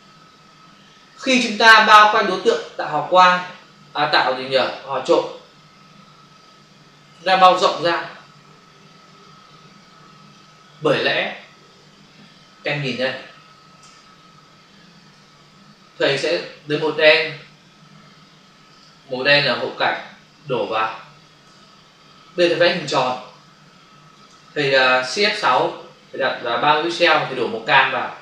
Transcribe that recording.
Khi chúng ta bao quanh đối tượng tạo hào quang, hòa trộn, chúng ta bao rộng ra. Bởi lẽ các em nhìn đây, thầy sẽ lấy màu đen là hộ cảnh đổ vào. Đây là vẽ hình tròn, thầy CF6 thầy đặt là 30 pixel, thì đổ màu cam vào.